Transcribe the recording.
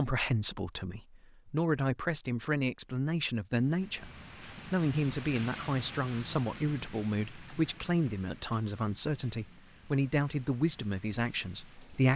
incomprehensible to me, nor had I pressed him for any explanation of their nature, knowing him to be in that high-strung and somewhat irritable mood which claimed him at times of uncertainty, when he doubted the wisdom of his actions, the